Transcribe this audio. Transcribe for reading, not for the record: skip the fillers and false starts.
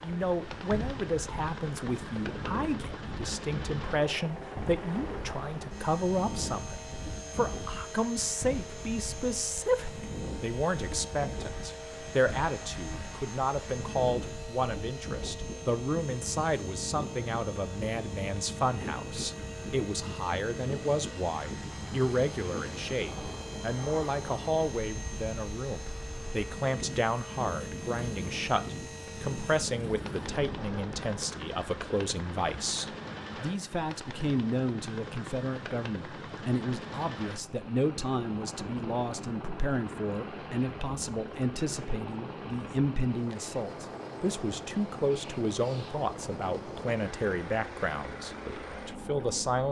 You know, whenever this happens with you, I get the distinct impression that you are trying to cover up something. For Occam's sake, be specific. They weren't expectant. Their attitude could not have been called one of interest. The room inside was something out of a madman's funhouse. It was higher than it was wide, irregular in shape, and more like a hallway than a room. They clamped down hard, grinding shut, compressing with the tightening intensity of a closing vice. These facts became known to the Confederate government, and it was obvious that no time was to be lost in preparing for, and if possible, anticipating the impending assault. This was too close to his own thoughts about planetary backgrounds to fill the silence